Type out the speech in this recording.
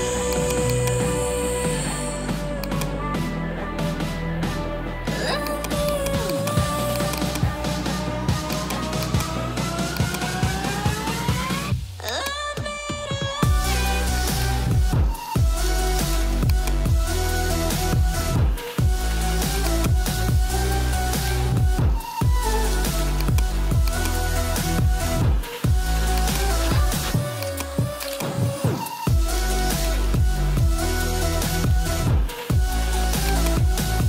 (no speech)